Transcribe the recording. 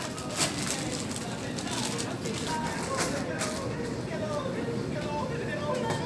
(no speech)